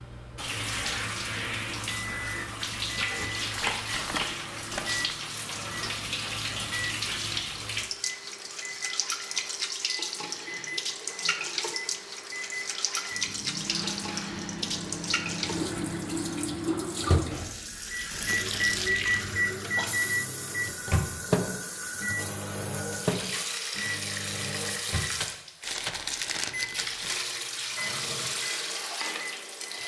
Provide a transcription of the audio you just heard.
(no speech)